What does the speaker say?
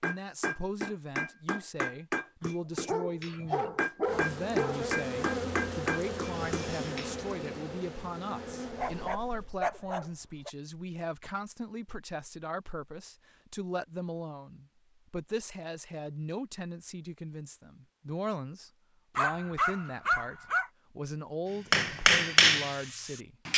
In that supposed event, you say, you will destroy the Union. And then you say, the great crime of having destroyed it will be upon us. In all our platforms and speeches, we have constantly protested our purpose to let them alone. But this has had no tendency to convince them. New Orleans, lying within that part, was an old and comparatively large city.